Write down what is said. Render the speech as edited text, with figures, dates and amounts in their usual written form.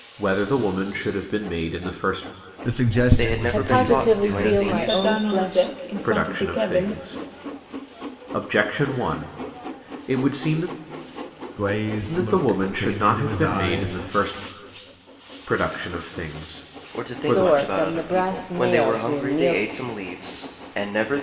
whether the woman should have been made in the first place. The suggestion they had never been taught to do anything. Production of things. Objection 1. It would seem that the woman should not have been made in the first production of things. Or to think much about it. When they were hungry, they ate some leaves, and never